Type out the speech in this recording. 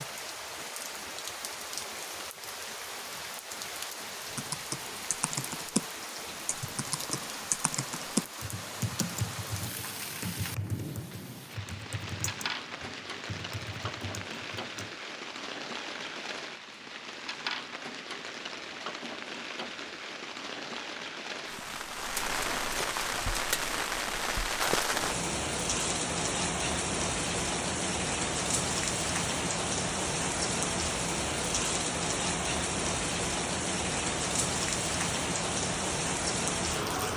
(no speech)